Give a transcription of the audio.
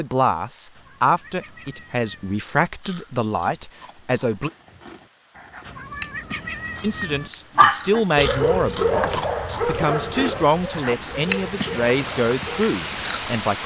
the glass after it has refracted the light as oblique. Incidence is still made more oblique, becomes too strong to let any of its rays go through, and by